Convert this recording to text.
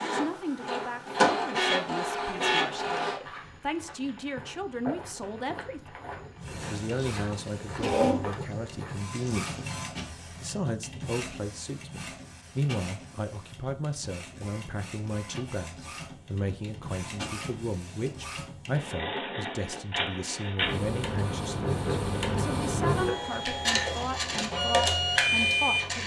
There's nothing to go back for, said Miss Prince Marshall. Thanks to you dear children, we've sold everything. It was the only house I could get in the locality conveniently. Besides, the old place suits me. Meanwhile, I occupied myself in unpacking my 2 bags and making acquaintance with the room which, I felt, was destined to be the scene of many anxious living. So we sat on the carpet and thought and thought and talked till